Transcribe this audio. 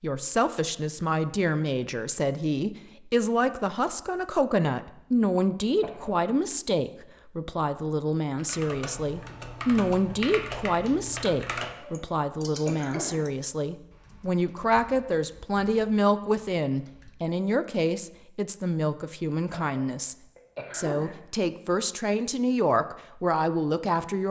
"Your selfishness, my dear Major," said he, "is like the husk on a cocoanut." "No, indeed, quite a mistake," replied the little man seriously. "No, indeed, quite a mistake," replied the little man seriously. "When you crack it, there's plenty of milk within, and in your case it's the milk of human kindness. So take first train to New York, where I will look after your